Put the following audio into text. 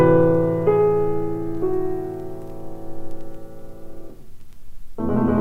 (no speech)